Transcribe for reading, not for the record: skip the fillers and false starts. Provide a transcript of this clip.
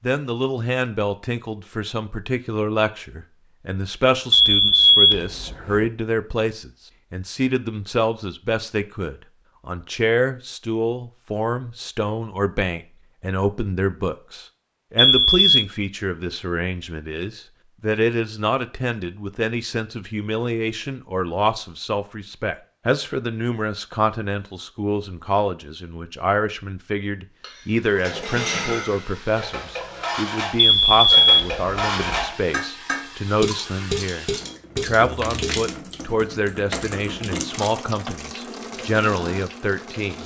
Then the little handbell tinkled for some particular lecture, and the special students for this hurried to their places, and seated themselves as best they could, on chair, stool, form, stone, or bank, and opened their books. And the pleasing feature of this arrangement is, that it is not attended with any sense of humiliation or loss of self-respect. As for the numerous continental schools and colleges in which Irishmen figured either as principals or professors, it would be impossible, with our limited space, to notice them here. They traveled on foot towards their destination in small companies, generally of 13,